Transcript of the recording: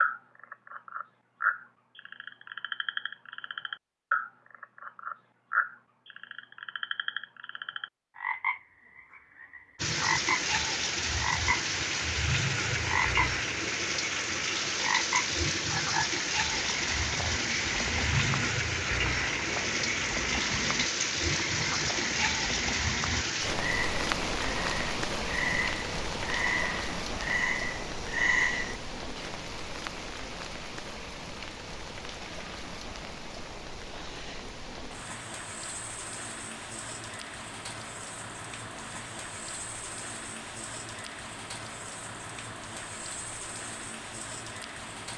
(no speech)